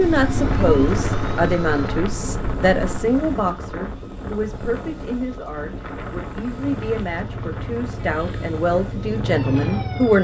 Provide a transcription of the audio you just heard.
Do not suppose, Adeimantus, that a single boxer, who is perfect in his art, would easily be a match for 2 stout and well-to-do gentlemen, who were